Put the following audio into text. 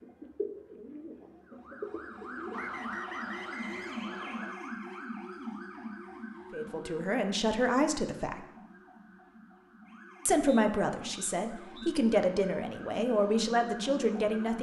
Faithful to her and shut her eyes to the fact. "Send for my brother," she said. "He can get a dinner anyway, or we shall have the children getting nothing